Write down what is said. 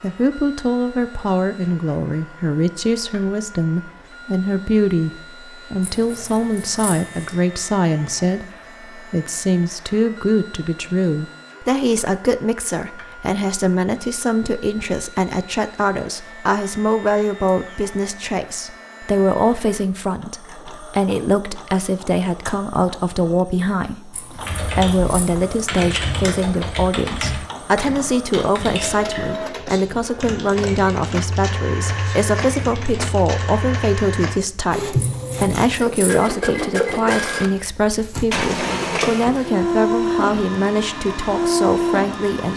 Her people told of her power and glory, her riches, her wisdom, and her beauty, until Solomon sighed a great sigh and said, "It seems too good to be true." That he is a good mixer and has the magnetism to interest and attract others are his most valuable business traits. They were all facing front, and it looked as if they had come out of the wall behind, and were on the little stage facing the audience. A tendency to over-excitement and the consequent running down of his batteries is a physical pitfall often fatal to this type. An actual curiosity to the quiet, inexpressive people who never can fathom how he managed to talk so frankly and